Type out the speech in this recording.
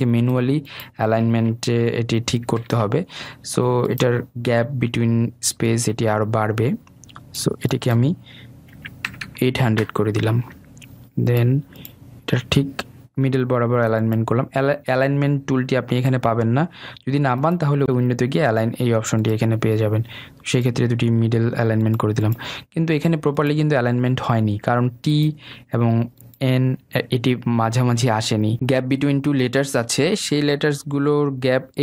Manually অ্যালাইনমেন্টে এটি ঠিক করতে হবে। সো এটার গ্যাপ বিটুইন স্পেস এটি আরও বাড়বে। সো এটিকে আমি 800 করে দিলাম। দেন এটা ঠিক মিডল বরাবর অ্যালাইনমেন্ট করলাম। অ্যালাইনমেন্ট টুলটি আপনি এখানে পাবেন না, যদি না পান তাহলে উইন্ডোতে গিয়ে অ্যালাইন এই অপশনটি এখানে পেয়ে যাবেন। সেই ক্ষেত্রে দুটি মিডল অ্যালাইনমেন্ট করে দিলাম, কিন্তু এখানে প্রপারলি কিন্তু অ্যালাইনমেন্ট হয়নি, কারণ টি এবং এন এটি মাঝামাঝি আসেনি। গ্যাপ বিটুইন টু লেটার্স আছে, সেই লেটার্সগুলোর গ্যাপ